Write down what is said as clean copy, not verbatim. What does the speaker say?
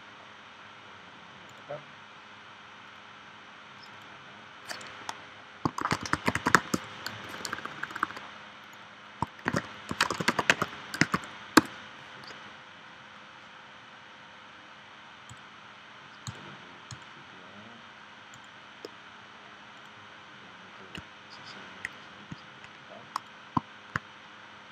(no speech)